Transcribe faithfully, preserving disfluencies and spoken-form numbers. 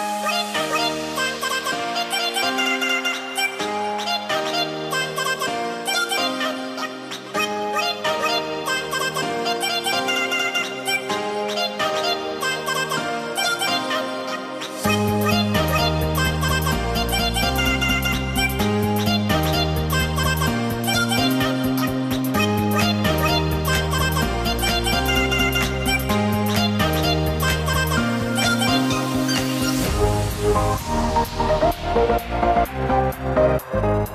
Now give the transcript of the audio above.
(no speech)